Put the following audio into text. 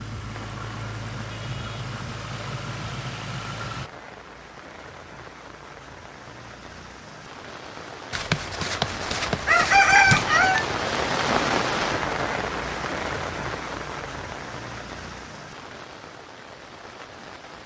(no speech)